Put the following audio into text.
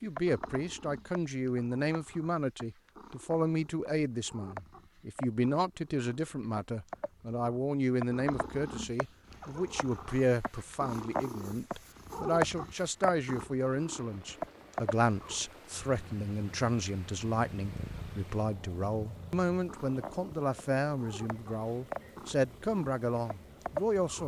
If you be a priest, I conjure you in the name of humanity to follow me to aid this man. If you be not, it is a different matter, and I warn you in the name of courtesy, of which you appear profoundly ignorant, that I shall chastise you for your insolence." A glance, threatening and transient as lightning, replied to Raoul. The moment when the Comte de la Fère, resumed Raoul, said, "Come, Bragelonne, draw your sword."